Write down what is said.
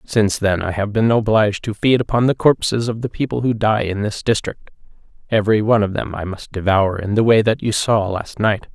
Since then I have been obliged to feed upon the corpses of the people who die in this district. Every one of them I must devour in the way that you saw last night.